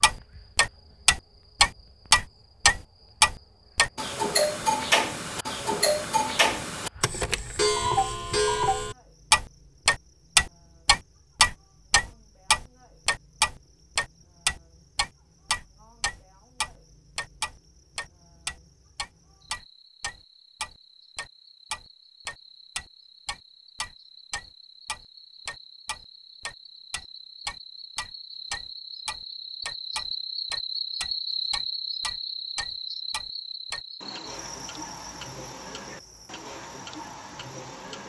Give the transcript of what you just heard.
(no speech)